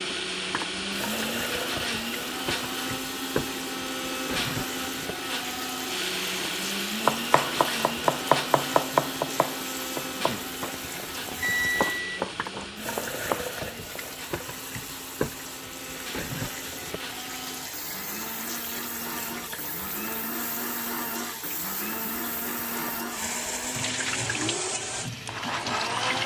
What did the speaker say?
(no speech)